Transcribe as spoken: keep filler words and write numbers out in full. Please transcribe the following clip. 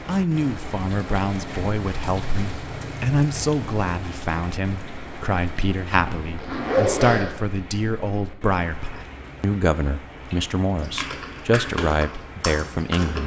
I knew Farmer Brown's boy would help me, and I'm so glad we found him," cried Peter happily, and started for the dear old briar-patch. New governor, Mister Morris, just arrived there from England,